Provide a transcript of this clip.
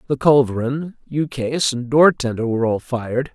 The culverin, UCASE, and door tender were all fired.